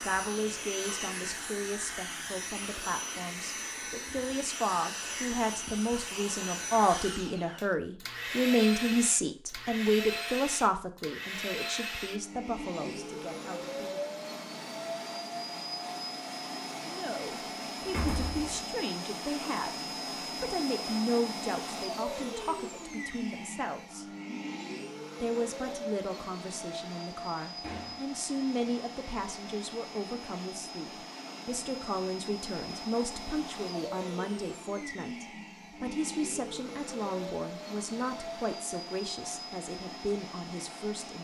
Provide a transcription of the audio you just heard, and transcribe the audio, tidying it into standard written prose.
Travelers gazed on this curious spectacle from the platforms, but Phileas Fogg, who had the most reason of all to be in a hurry, remained in his seat and waited philosophically until it should please the buffaloes to get out of bed. No, it would have been strange if they had, but I make no doubt they often talk of it between themselves. There was but little conversation in the car, and soon many of the passengers were overcome with sleep. Mr. Collins returned most punctually on Monday fortnight, but his reception at Longbourn was not quite so gracious as it had been on his first